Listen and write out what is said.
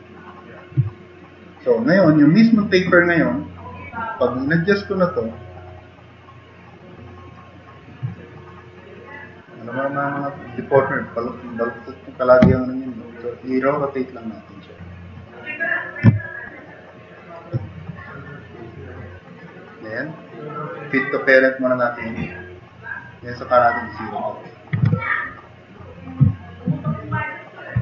So, ngayon, yung mismo taper ngayon, pag in-adjust ko na to, ano mga deformer, baluktot ko palagi ang yun. So, i-rotate lang natin siya. Then, fit to parent muna natin. Then, saka natin i-zero.